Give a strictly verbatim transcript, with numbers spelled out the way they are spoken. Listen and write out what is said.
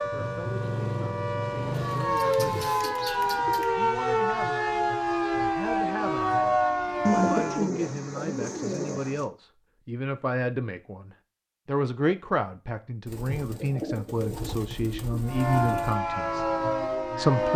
I wouldn't get him an ibex as anybody else, even if I had to make one. There was a great crowd packed into the ring of the Phoenix Athletic Association on the evening of the contest. Some